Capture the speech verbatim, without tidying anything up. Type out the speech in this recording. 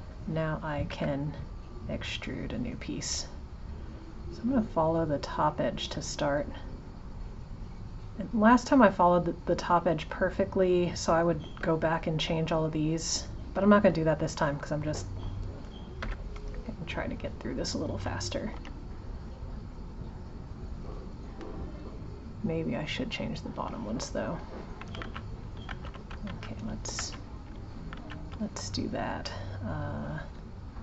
Now I can extrude a new piece. So I'm going to follow the top edge to start. And last time I followed the, the top edge perfectly, so I would go back and change all of these, but I'm not going to do that this time because I'm just going to try to get through this a little faster. Maybe I should change the bottom ones though. Okay, let's let's do that. Uh,